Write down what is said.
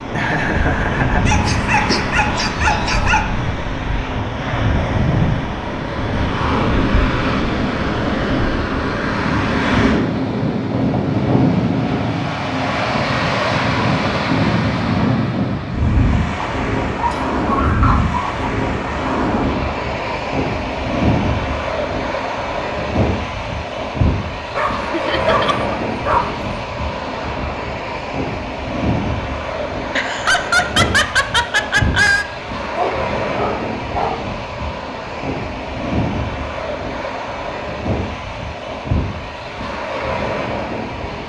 (no speech)